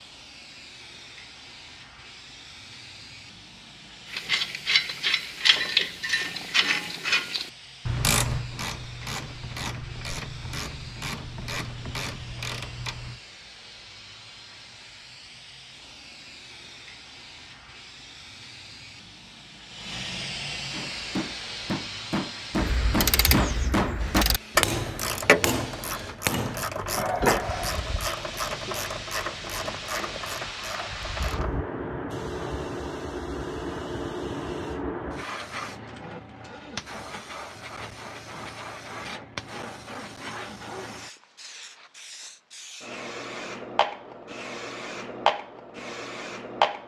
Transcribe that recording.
(no speech)